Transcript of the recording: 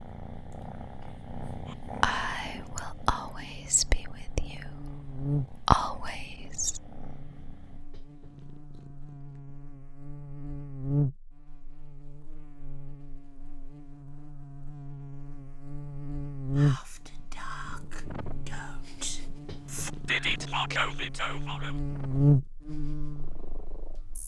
I will always be with you, always. After dark, don't. Did it walk over tomorrow?